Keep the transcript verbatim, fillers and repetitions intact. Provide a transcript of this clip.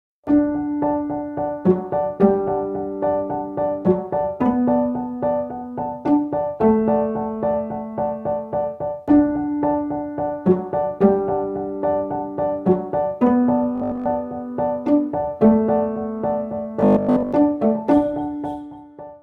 (no speech)